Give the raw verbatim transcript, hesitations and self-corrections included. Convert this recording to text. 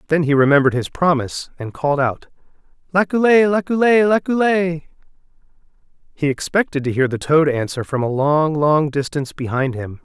Then he remembered his promise and called out, "Laculay, laculay, laculay!" He expected to hear the toad answer from a long, long distance behind him,